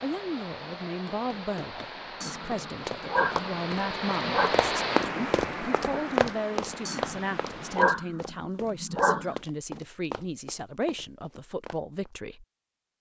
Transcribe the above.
A young lord named Bob Burlow was president of the club, while Mat Marmot was its patron, who called on the various students and actors to entertain the town roysters who dropped in to see the free and easy celebration of the football victory.